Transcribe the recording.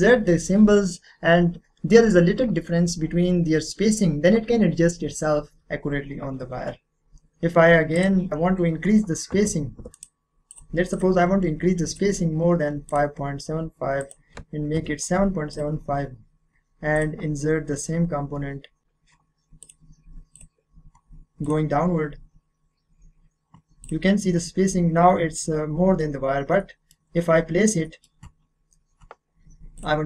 the symbols and there is a little difference between their spacing, then it can adjust itself accurately on the wire. If I want to increase the spacing, let's suppose I want to increase the spacing more than 5.75 and make it 7.75 and insert the same component going downward, you can see the spacing now it's more than the wire. But if I place it,